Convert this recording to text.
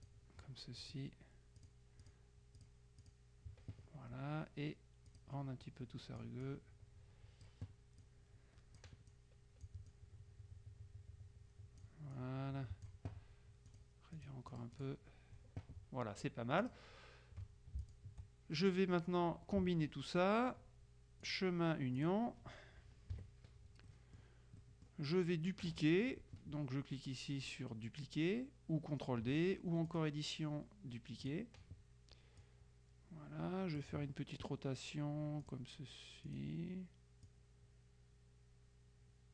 comme ceci. Voilà, et rendre un petit peu tout ça rugueux. Voilà, réduire encore un peu. Voilà, c'est pas mal. Je vais maintenant combiner tout ça. Chemin union. Je vais dupliquer. Donc je clique ici sur dupliquer ou CTRL D ou encore édition, dupliquer. Voilà, je vais faire une petite rotation comme ceci.